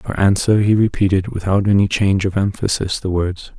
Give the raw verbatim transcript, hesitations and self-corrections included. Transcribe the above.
For answer he repeated without any change of emphasis the words,